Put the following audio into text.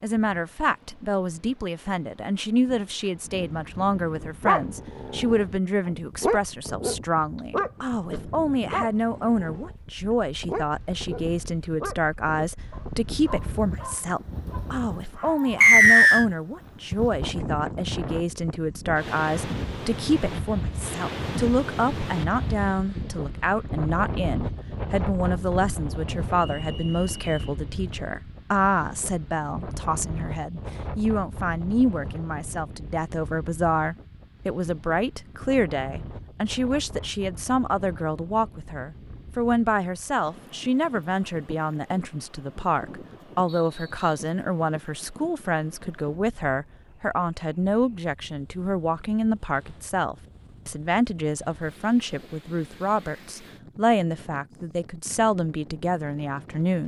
As a matter of fact, Belle was deeply offended, and she knew that if she had stayed much longer with her friends, she would have been driven to express herself strongly. Oh, if only it had no owner, what joy, she thought as she gazed into its dark eyes, to keep it for myself. Oh, if only it had no owner, what joy, she thought as she gazed into its dark eyes, to keep it for myself. To look up and not down, to look out and not in, had been one of the lessons which her father had been most careful to teach her. Ah, said Belle, tossing her head, you won't find me working myself to death over a bazaar. It was a bright, clear day, and she wished that she had some other girl to walk with her, for when by herself, she never ventured beyond the entrance to the park, although if her cousin or one of her school friends could go with her, her aunt had no objection to her walking in the park itself. The disadvantages of her friendship with Ruth Roberts lay in the fact that they could seldom be together in the afternoon.